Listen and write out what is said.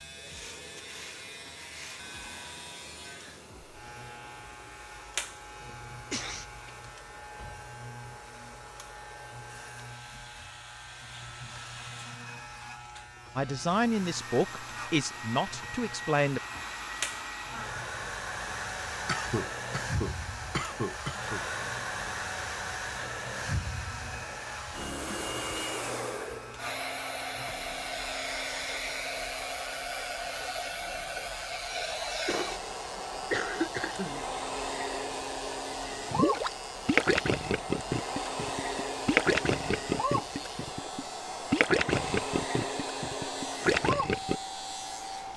My design in this book is not to explain the...